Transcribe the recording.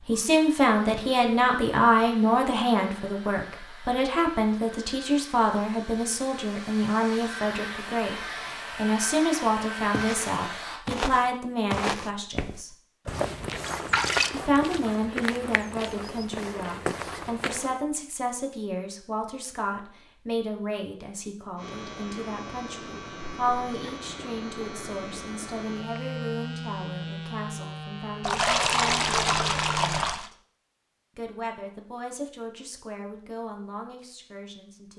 He soon found that he had not the eye nor the hand for the work, but it happened that the teacher's father had been a soldier in the army of Frederick the Great, and as soon as Walter found this out, he plied the man with questions. He found a man who knew that rugged country well, and for 7 successive years, Walter Scott made a raid, as he called it, into that country, following each stream to its source and studying every ruined tower or castle from foundation stone to good weather, the boys of George's Square would go on long excursions into